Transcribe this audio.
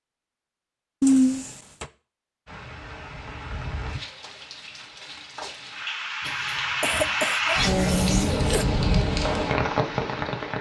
(no speech)